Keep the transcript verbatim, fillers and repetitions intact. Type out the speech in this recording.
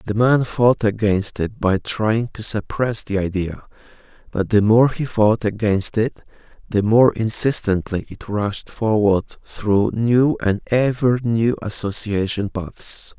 The man fought against it by trying to suppress the idea, but the more he fought against it, the more insistently it rushed forward through new and ever new association paths.